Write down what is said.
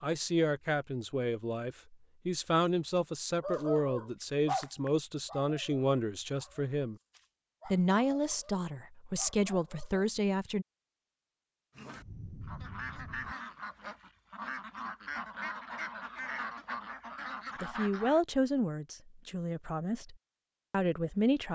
I see our captain's way of life. He's found himself a separate world that saves its most astonishing wonders just for him. The Nihilist's Daughter was scheduled for Thursday afternoon. A few well-chosen words, Julia promised, crowded with many